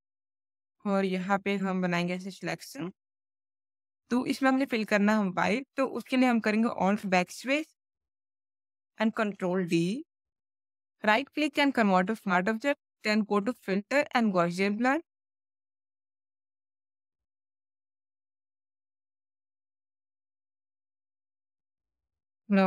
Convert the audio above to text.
और यहाँ पे हम बनाएँगे ऐसे सिलेक्शन। तो इसमें हमने फ़िल करना है व्हाइट, तो उसके लिए हम करेंगे alt backspace and control D, right click and convert to smart object, then go to filter and Gaussian blur.